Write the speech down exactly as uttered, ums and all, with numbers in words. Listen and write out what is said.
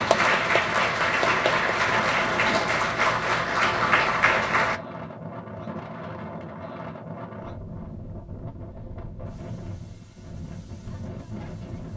(no speech)